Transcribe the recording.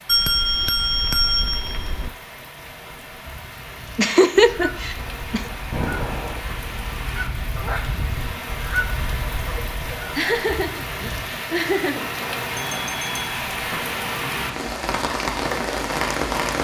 (no speech)